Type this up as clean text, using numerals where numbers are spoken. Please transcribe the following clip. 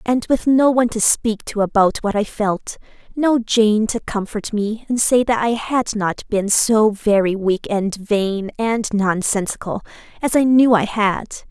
and with no one to speak to about what I felt, no Jane to comfort me and say that I had not been so very weak and vain and nonsensical as I knew I had.